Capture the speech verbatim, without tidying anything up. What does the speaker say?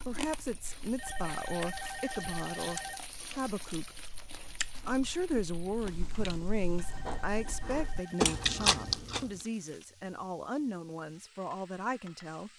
Perhaps it's Mitzvah or Ichabod or Habakkuk. I'm sure there's a word you put on rings. I expect they'd know at the shop. Diseases and all unknown ones for all that I can tell.